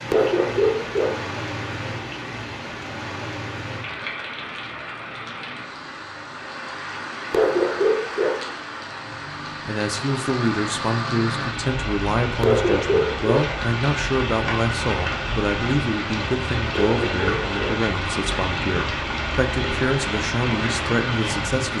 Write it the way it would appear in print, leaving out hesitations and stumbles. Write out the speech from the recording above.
And as he was the leader, Spontaneous was content to rely upon his judgment. Well, I'm not sure about what I saw, but I believe it would be a good thing to go over there and look around, said Spontaneous. In fact, interference of the Shawnees threatened the success of